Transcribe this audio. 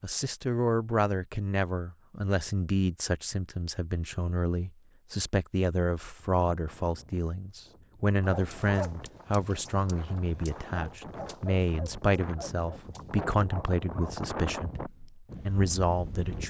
A sister or a brother can never, unless indeed such symptoms have been shown early, suspect the other of fraud or false dealings; when another friend, however strongly he may be attached, may, in spite of himself, be contemplated with suspicion, and resolved that it